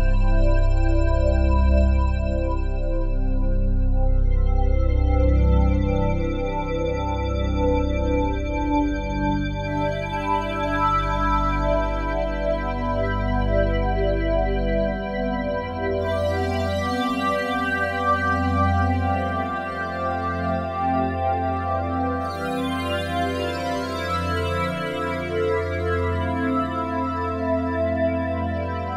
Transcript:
(no speech)